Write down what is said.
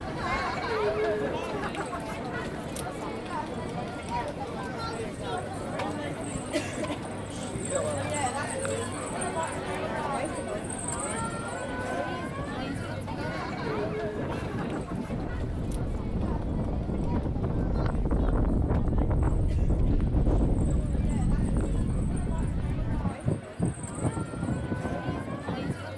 (no speech)